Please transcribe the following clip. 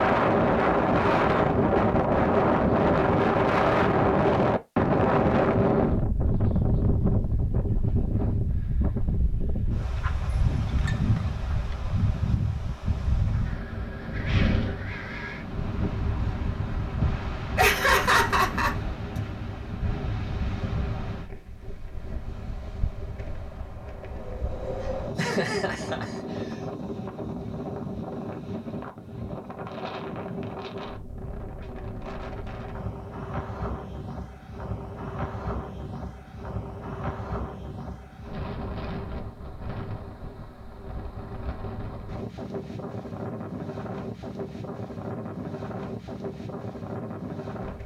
(no speech)